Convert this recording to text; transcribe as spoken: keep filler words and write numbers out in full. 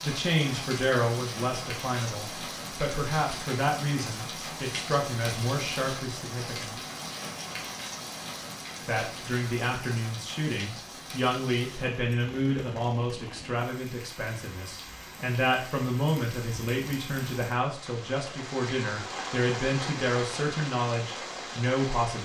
The change for Darrow was less definable, but perhaps for that reason it struck him as more sharply significant that during the afternoon's shooting, young Lee had been in a mood of almost extravagant expansiveness, and that from the moment of his late return to the house till just before dinner, there had been to Darrow certain knowledge no possibility